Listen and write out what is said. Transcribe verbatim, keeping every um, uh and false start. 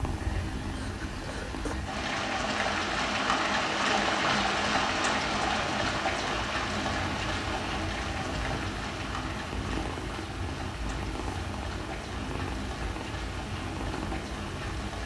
(no speech)